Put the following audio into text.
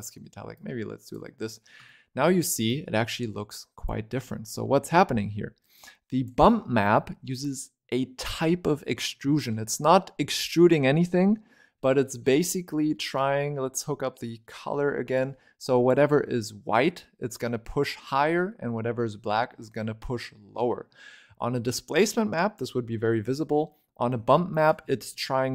keep italic. Maybe let's do it like this. Now you see it actually looks quite different. So what's happening here? The bump map uses a type of extrusion. It's not extruding anything, but it's basically trying, let's hook up the color again. So whatever is white, it's gonna push higher, and whatever is black is gonna push lower. On a displacement map, this would be very visible. On a bump map, it's trying